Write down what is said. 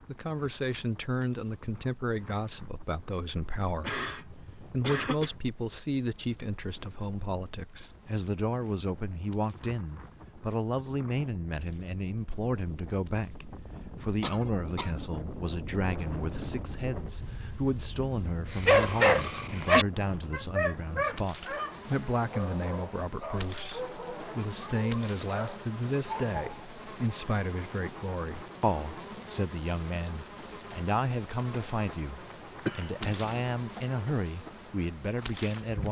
The conversation turned on the contemporary gossip about those in power, in which most people see the chief interest of home politics. As the door was open, he walked in, but a lovely maiden met him and implored him to go back, for the owner of the castle was a dragon with 6 heads, who had stolen her from her home and brought her down to this underground spot. It blackened the name of Robert Bruce, with a stain that has lasted to this day, in spite of his great glory. "Oh," said the young man, "and I have come to find you, and as I am in a hurry, we had better begin at once."